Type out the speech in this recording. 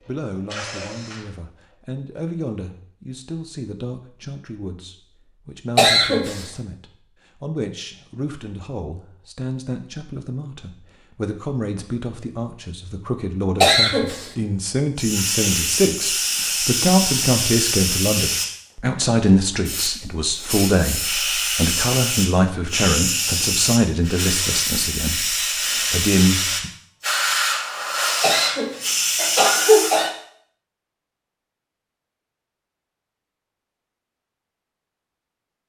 Below lies the winding river, and over yonder you still see the dark Chantry woods, which mount up on the summit, on which, roofed and whole, stands that chapel of the Martyr, where the comrades beat off the archers of the crooked Lord of Trafford. In 1776, the Count and Countess came to London. Outside in the streets it was full day, and the colour and life of Charon had subsided into listlessness again. A dim,